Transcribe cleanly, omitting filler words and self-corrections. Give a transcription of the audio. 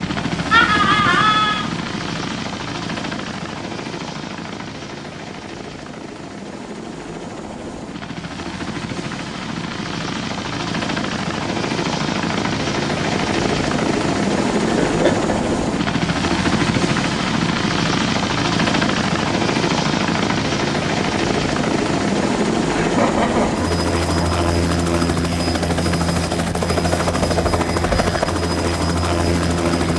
(no speech)